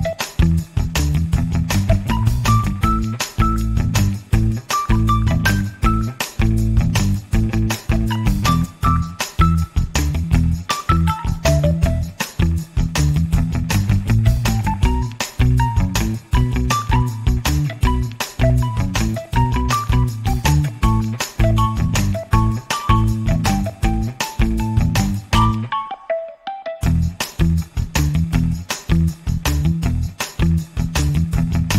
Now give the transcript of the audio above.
(no speech)